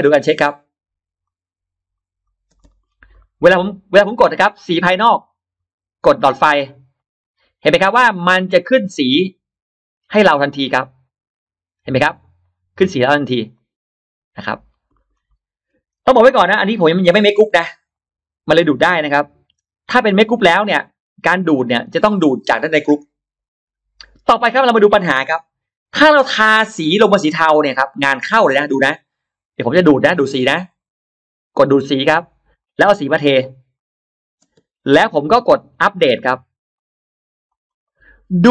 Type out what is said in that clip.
ดูการเช็คครับเวลาผมกดนะครับสีภายนอกกดหลอดไฟเห็นไหมครับว่ามันจะขึ้นสีให้เราทันทีครับเห็นไหมครับขึ้นสีแล้วทันทีนะครับต้องบอกไว้ก่อนนะอันนี้ผมยังไม่เมคกุ๊กนะมันเลยดูดได้นะครับถ้าเป็นเมคกุ๊กแล้วเนี่ยการดูดเนี่ยจะต้องดูดจากด้านในกรุ๊ปต่อไปครับเรามาดูปัญหาครับถ้าเราทาสีลงบนสีเทาเนี่ยครับงานเข้าเลยนะดูนะเดี๋ยวผมจะดูดสีนะกดดูดสีครับแล้วเอาสีมาเทแล้วผมก็กดอัปเดตครับ